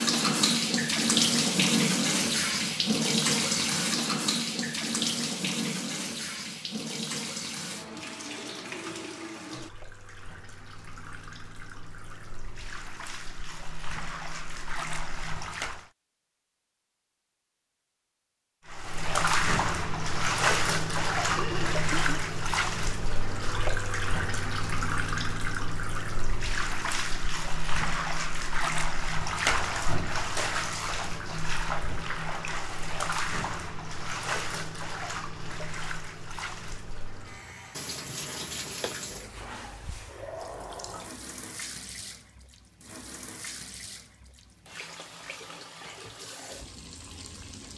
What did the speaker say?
(no speech)